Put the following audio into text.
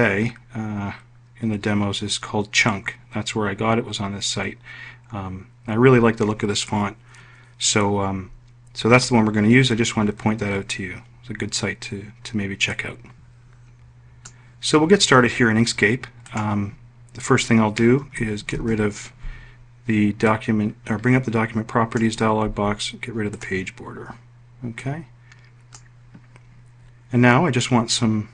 in the demos is called Chunk. That's where I got it, was on this site. I really like the look of this font, so so that's the one we're going to use. I just wanted to point that out to you. It's a good site to maybe check out. So we'll get started here in Inkscape. The first thing I'll do is get rid of the document, or bring up the document properties dialog box, get rid of the page border. Okay. And now I just want some